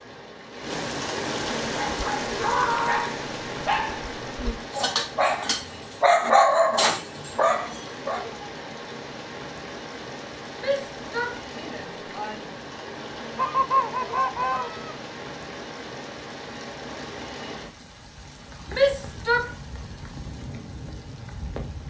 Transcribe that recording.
(no speech)